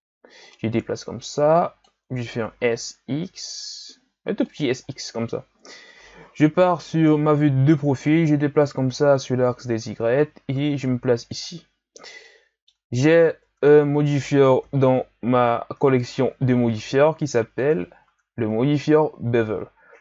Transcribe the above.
Je les déplace comme ça. Je fais un SX. Un tout petit SX comme ça. Je pars sur ma vue de profil. Je déplace comme ça sur l'axe des Y. Et je me place ici. J'ai un modifieur dans ma collection de modifieurs qui s'appelle le modifieur Bevel.